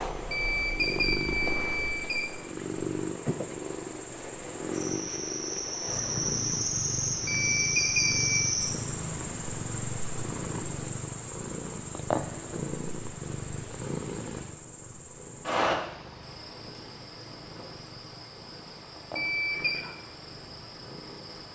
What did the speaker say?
(no speech)